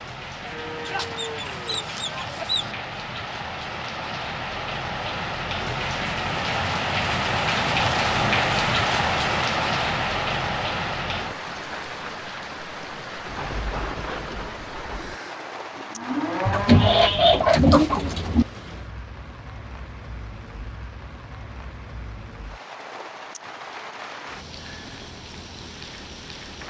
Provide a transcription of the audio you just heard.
(no speech)